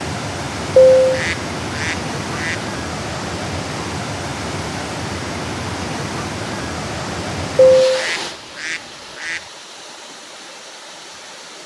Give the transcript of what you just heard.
(no speech)